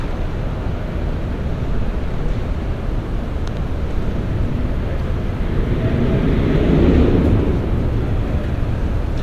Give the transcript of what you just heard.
(no speech)